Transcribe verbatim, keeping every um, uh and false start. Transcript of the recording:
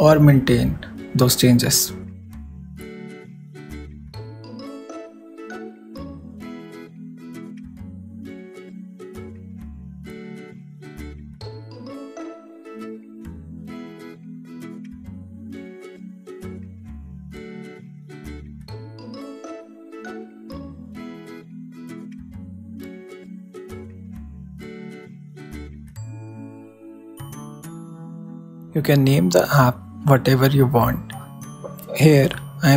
or maintain those changes. You can name the app whatever you want. Here